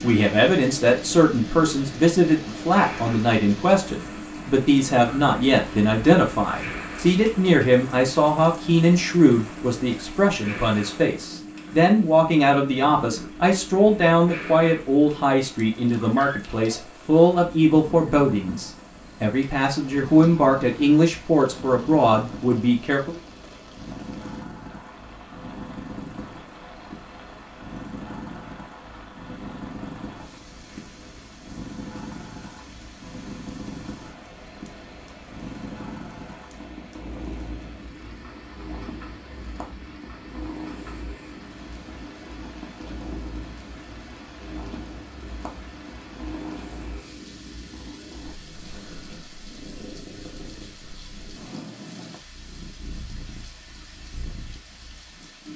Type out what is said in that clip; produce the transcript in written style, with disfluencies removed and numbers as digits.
We have evidence that certain persons visited the flat on the night in question, but these have not yet been identified. Seated near him, I saw how keen and shrewd was the expression upon his face. Then, walking out of the office, I strolled down the quiet old high street into the marketplace, full of evil forebodings. Every passenger who embarked at English ports or abroad would be careful.